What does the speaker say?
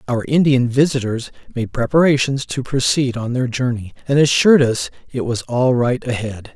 Our Indian visitors made preparations to proceed on their journey and assured us it was all right ahead.